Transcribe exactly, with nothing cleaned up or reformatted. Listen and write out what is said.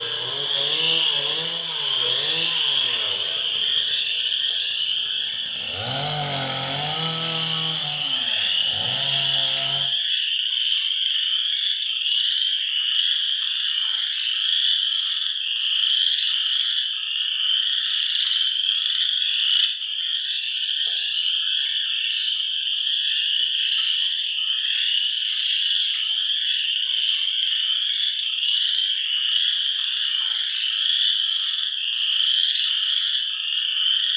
(no speech)